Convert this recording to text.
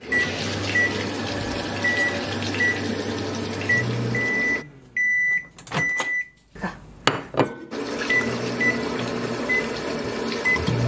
(no speech)